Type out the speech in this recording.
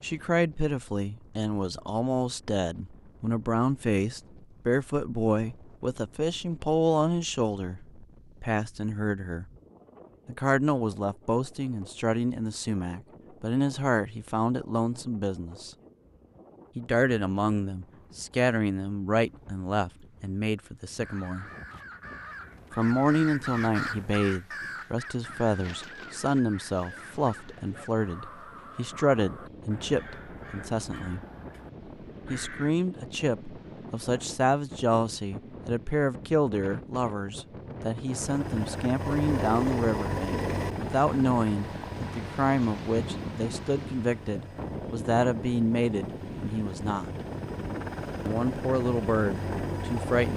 She cried pitifully and was almost dead when a brown-faced, barefoot boy with a fishing pole on his shoulder passed and heard her. The cardinal was left boasting and strutting in the sumac, but in his heart he found it lonesome business. He darted among them, scattering them right and left, and made for the sycamore. From morning until night he bathed, brushed his feathers, sunned himself, fluffed and flirted. He strutted and chipped incessantly. He screamed a chip of such savage jealousy at a pair of killdeer lovers that he sent them scampering down the river bank without knowing that the crime of which they stood convicted was that of being mated when he was not. One poor little bird, too frightened